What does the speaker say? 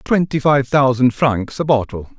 25,000 francs a bottle.